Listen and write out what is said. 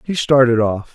He started off